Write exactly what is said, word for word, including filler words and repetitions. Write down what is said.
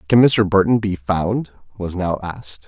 Can Mister Burton be found? Was now asked.